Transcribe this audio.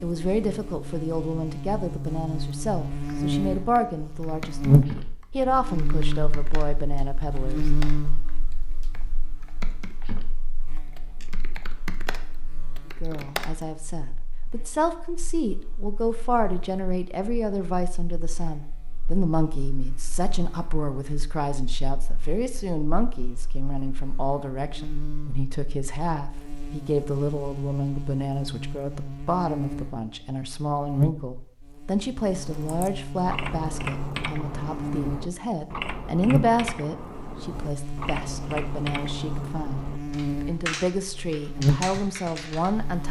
It was very difficult for the old woman to gather the bananas herself, so she made a bargain with the largest monkey. He had often pushed over boy banana peddlers. The girl, as I have said, with self-conceit, will go far to generate every other vice under the sun. Then the monkey made such an uproar with his cries and shouts that very soon monkeys came running from all directions. When he took his half, he gave the little old woman the bananas which grow at the bottom of the bunch and are small and wrinkled. Then she placed a large flat basket on the top of the image's head, and in the basket she placed the best ripe bananas she could find into the biggest tree and piled themselves one on top